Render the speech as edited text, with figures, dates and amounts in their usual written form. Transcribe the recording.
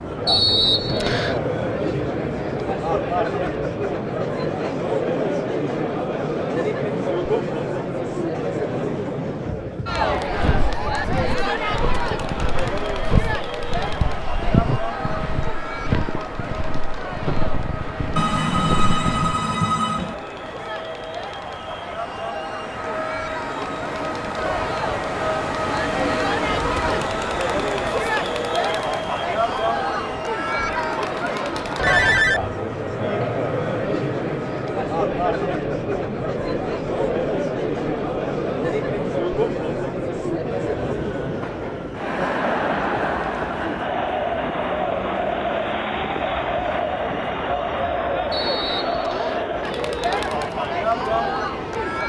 (no speech)